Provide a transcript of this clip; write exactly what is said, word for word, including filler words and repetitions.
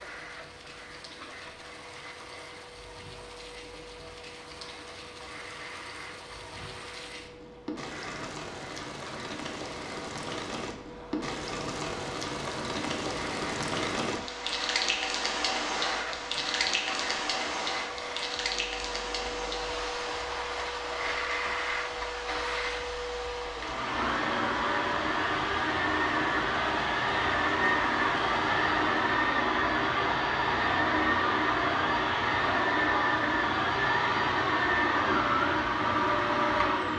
(no speech)